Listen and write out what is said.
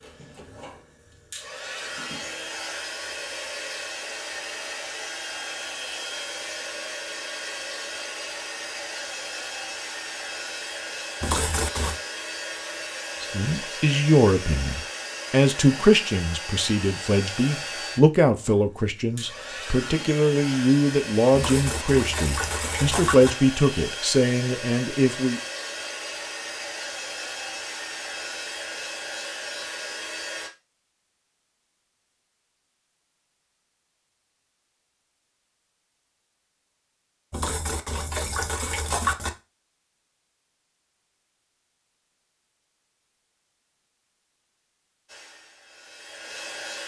Is your opinion. As 2 Christians, proceeded Fledgeby, look out, fellow Christians, particularly you that lodge in Queer Street. Mr. Fledgeby took it, saying, and if we...